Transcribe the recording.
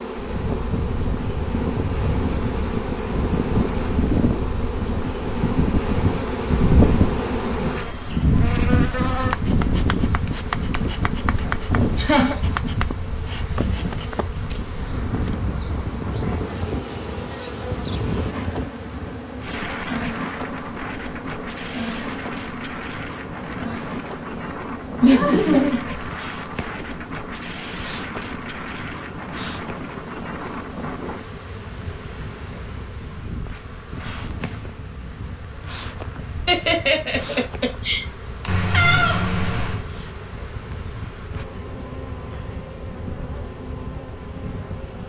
(no speech)